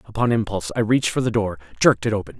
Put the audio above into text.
Upon impulse, I reached for the door, jerked it open.